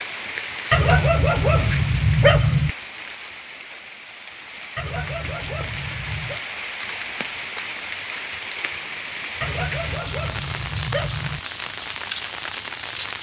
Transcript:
(no speech)